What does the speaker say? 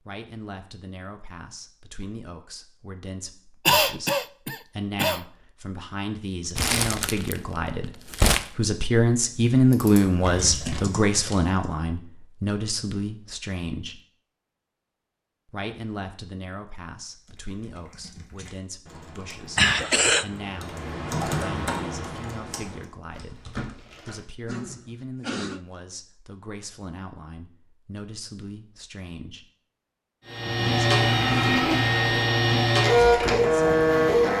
Right and left of the narrow pass between the oaks were dense bushes, and now, from behind these, a female figure glided, whose appearance, even in the gloom, was, though graceful in outline, noticeably strange. Right and left of the narrow pass between the oaks were dense bushes, and now, from behind these, a female figure glided, whose appearance, even in the gloom, was, though graceful in outline, noticeably strange.